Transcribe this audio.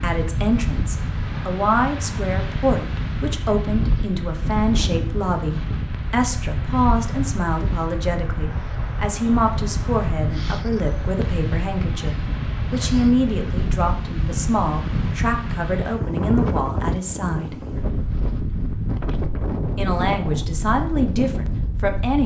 At its entrance, a wide square port which opened into a fan-shaped lobby. Estra paused and smiled apologetically as he mopped his forehead and upper lip with a paper handkerchief, which he immediately dropped into the small, trap-covered opening in the wall at his side. In a language decidedly different from any